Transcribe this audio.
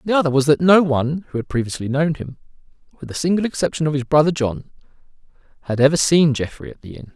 The other was that no one who had previously known him, with the single exception of his brother John, had ever seen Geoffrey at the inn.